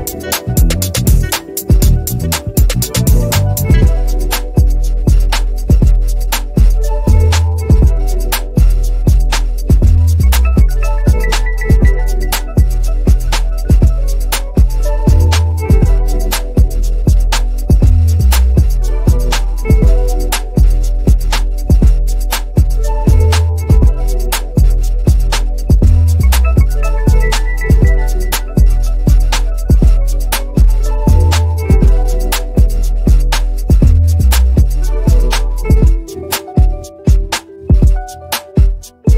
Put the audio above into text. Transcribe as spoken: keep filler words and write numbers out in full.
(no speech)